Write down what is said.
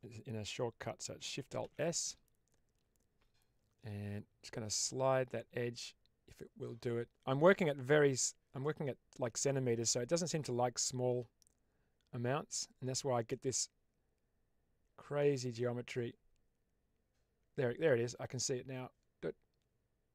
in a shortcut, so it's Shift-Alt-S. And it's going to slide that edge if it will do it. I'm working at like centimeters, so it doesn't seem to like small amounts, and that's why I get this crazy geometry. There it is. I can see it now.